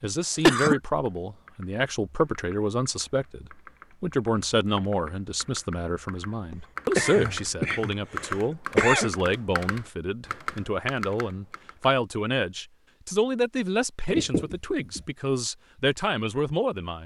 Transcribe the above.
As this seemed very probable, and the actual perpetrator was unsuspected, Winterbourne said no more and dismissed the matter from his mind. "Oh, sir," she said, holding up the tool, a horse's leg bone fitted into a handle and filed to an edge. "'Tis only that they've less patience with the twigs, because their time is worth more than mine."